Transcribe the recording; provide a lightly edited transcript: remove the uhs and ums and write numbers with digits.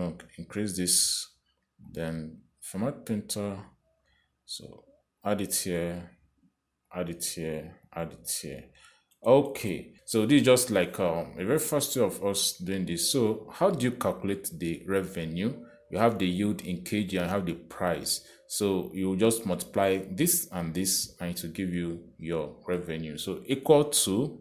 increase this, then format printer. So add it here, add it here, add it here. Okay, so this is just like a very fast way of us doing this. So how do you calculate the revenue? You have the yield in kg and have the price. So you just multiply this and this, and it will give you your revenue. So equal to